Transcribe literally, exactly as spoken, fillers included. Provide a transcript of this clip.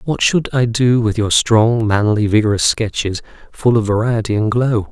What should I do with your strong, manly, vigorous sketches, full of variety and glow?